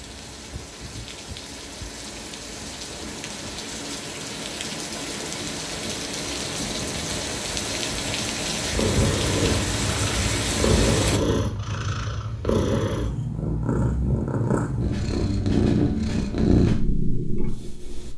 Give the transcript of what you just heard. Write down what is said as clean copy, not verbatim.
(no speech)